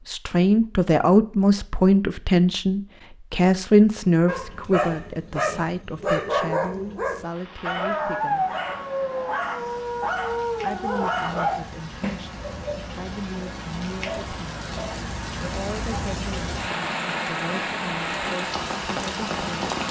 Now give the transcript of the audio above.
Strained to their utmost point of tension, Catherine's nerves quivered at the sight of that shadowy, solitary figure. I believe in method and passion. I believe in mere attention. For all the happiness of the world